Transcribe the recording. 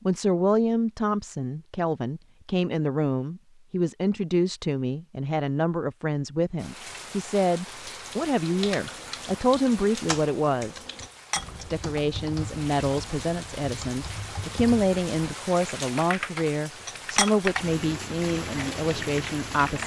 When Sir William Thompson Kelvin came in the room, he was introduced to me and had a number of friends with him. He said, "What have you here?" I told him briefly what it was. Decorations and medals presented to Edison, accumulating in the course of a long career, some of which may be seen in the illustration opposite.